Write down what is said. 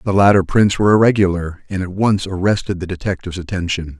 The latter prints were irregular and at once arrested the detective's attention.